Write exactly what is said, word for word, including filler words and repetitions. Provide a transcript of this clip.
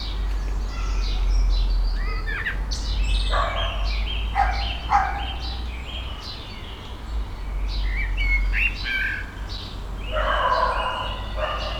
(no speech)